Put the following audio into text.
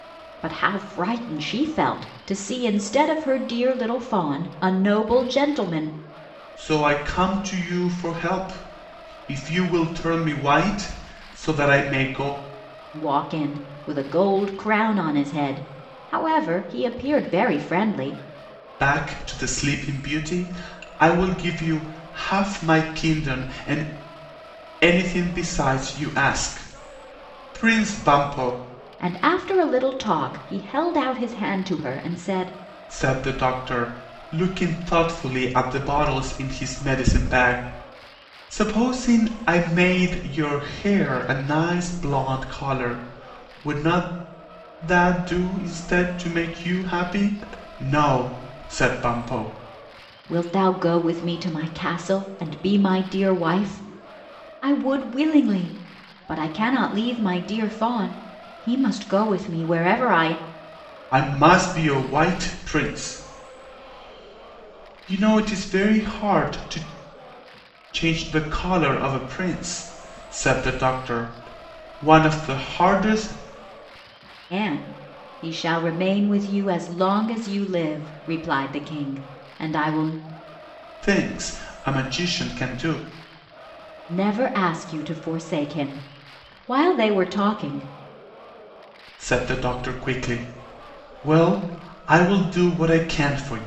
But how frightened she felt to see instead of her dear little fawn a noble gentleman. "So I come to you for help. If you will turn me white, so that I may walk in with a gold crown on his head." However, he appeared very friendly. "Back to the Sleeping Beauty, I will give you half my kingdom and anything besides you ask. Prince Bumpo." And after a little talk, he held out his hand to her and said the doctor, looking thoughtfully at the bottles in his medicine bag, "Supposing I made your hair a nice blonde color, would not that do instead to make you happy?" "No," said Bumpo. "Wilt thou go with me to my castle and be my dear wife?" "I would willingly, but I cannot leave my dear fawn. He must go with me wherever I must be your white prince. You know it is very hard to change the color of a prince," said the doctor. "One of the hardest." "And he shall remain with you as long as you live," replied the king, "and I will things a magician can do. Never ask you to forsake him." While they were talking, said the doctor quickly, "Well, I will do what I can for you.